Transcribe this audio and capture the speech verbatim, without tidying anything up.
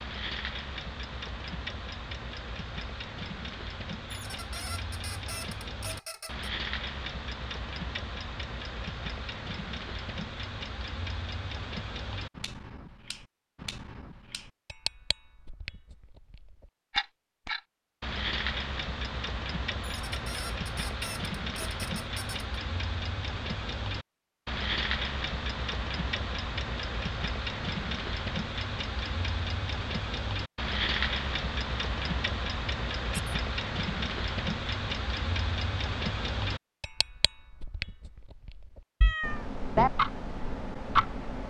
That